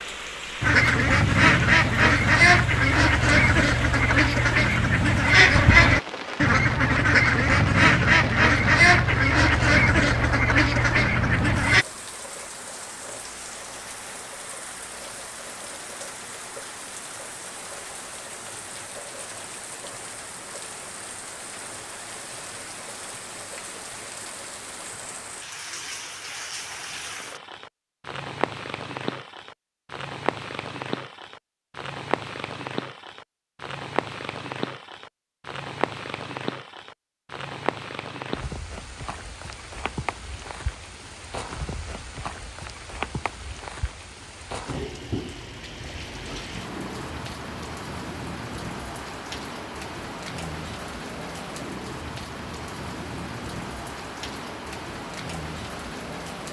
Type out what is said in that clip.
(no speech)